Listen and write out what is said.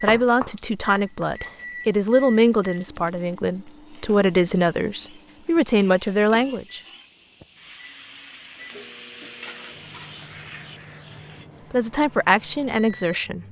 that I belong to Teutonic blood. It is little mingled in this part of England to what it is in others. We retain much of their language. But it's a time for action and exertion.